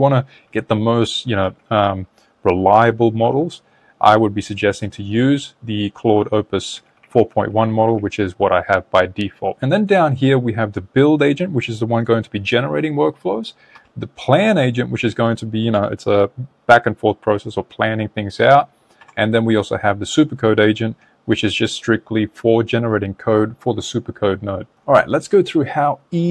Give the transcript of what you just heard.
want to get the most, reliable models, I would be suggesting to use the Claude Opus 4.1 model, which is what I have by default. And then down here we have the build agent, which is the one going to be generating workflows. The plan agent, which is going to be, it's a back and forth process of planning things out. And then we also have the supercode agent, which is just strictly for generating code for the supercode node. All right, let's go through how easy